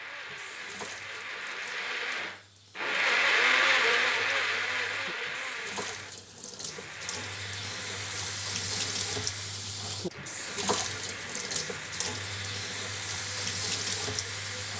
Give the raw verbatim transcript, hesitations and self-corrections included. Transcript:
(no speech)